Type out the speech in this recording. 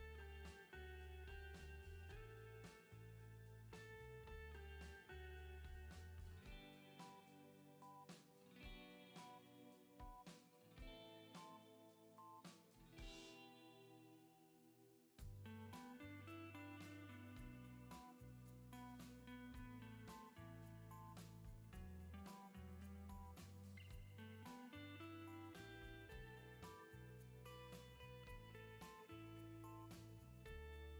(no speech)